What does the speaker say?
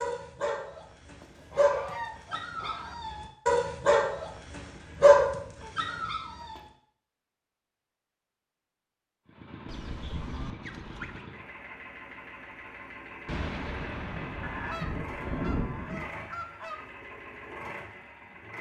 (no speech)